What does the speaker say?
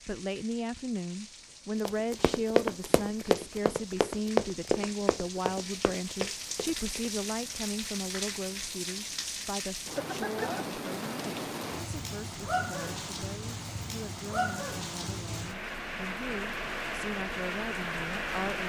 But late in the afternoon, when the red shield of the sun could scarcely be seen through the tangle of the wildwood branches, she perceived a light coming from a little grove of cedars by the shore of the river. This at first was supposed to those who have grown up in Neverland, and who, soon after arriving there, are